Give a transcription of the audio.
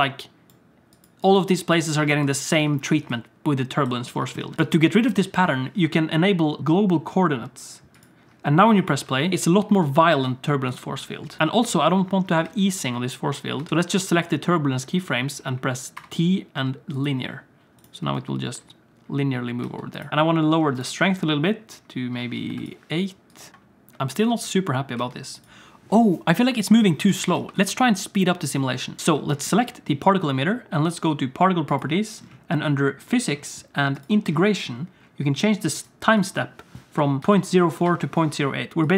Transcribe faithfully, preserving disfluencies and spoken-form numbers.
like, all of these places are getting the same treatment with the turbulence force field. But to get rid of this pattern, you can enable global coordinates. And now when you press play, it's a lot more violent turbulence force field. And also, I don't want to have easing on this force field. So let's just select the turbulence keyframes and press T and linear. So now it will just linearly move over there. And I want to lower the strength a little bit to maybe eight. I'm still not super happy about this. Oh, I feel like it's moving too slow. Let's try and speed up the simulation. So let's select the particle emitter and let's go to particle properties, and under physics and integration, you can change this time step from zero point zero four to zero point zero eight. We're